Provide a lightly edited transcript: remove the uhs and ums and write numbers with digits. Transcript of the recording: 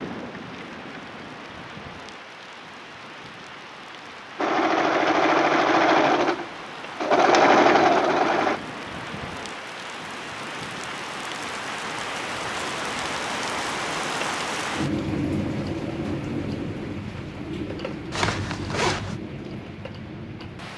(no speech)